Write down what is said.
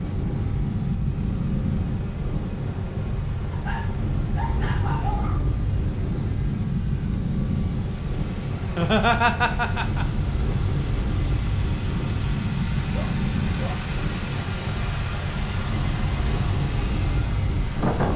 (no speech)